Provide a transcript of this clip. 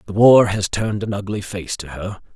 The war has turned an ugly face to her,